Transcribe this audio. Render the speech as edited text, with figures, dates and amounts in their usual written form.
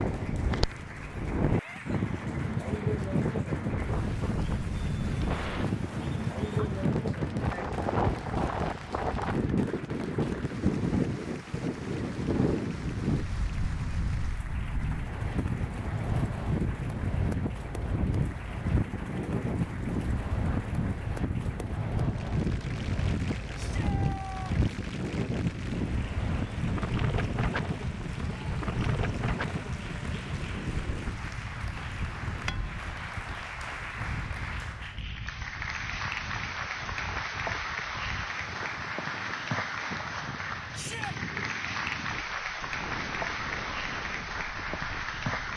(no speech)